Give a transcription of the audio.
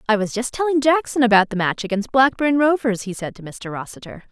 "I was just telling Jackson about the match against Blackburn Rovers," he said to Mr. Rossiter.